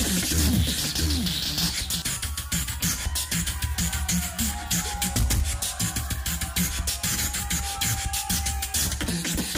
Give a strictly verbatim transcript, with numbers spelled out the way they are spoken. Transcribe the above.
(no speech)